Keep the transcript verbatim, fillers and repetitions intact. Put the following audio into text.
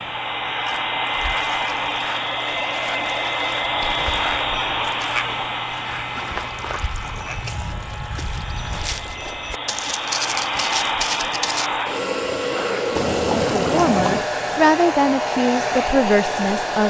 of the former, rather than accuse the perverseness of